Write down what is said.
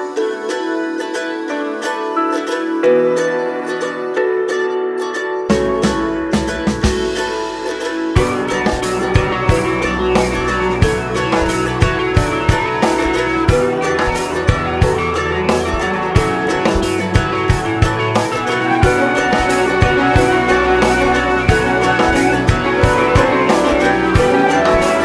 (no speech)